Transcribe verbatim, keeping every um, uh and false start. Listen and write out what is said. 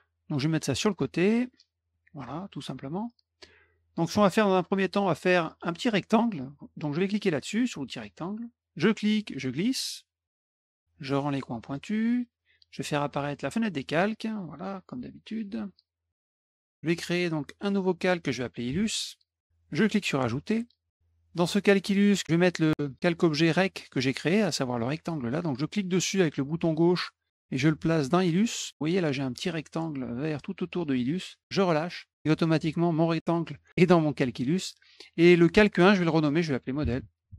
Donc je vais mettre ça sur le côté, voilà, tout simplement. Donc ce qu'on va faire dans un premier temps, on va faire un petit rectangle. Donc je vais cliquer là-dessus, sur l'outil rectangle. Je clique, je glisse, je rends les coins pointus, je vais faire apparaître la fenêtre des calques, voilà, comme d'habitude. Je vais créer donc un nouveau calque que je vais appeler Illus. Je clique sur Ajouter. Dans ce calque Illus, je vais mettre le calque objet rec que j'ai créé, à savoir le rectangle là. Donc je clique dessus avec le bouton gauche et je le place dans Illus. Vous voyez là j'ai un petit rectangle vert tout autour de Illus. Je relâche et automatiquement mon rectangle est dans mon calque Illus. Et le calque un, je vais le renommer, je vais l'appeler modèle.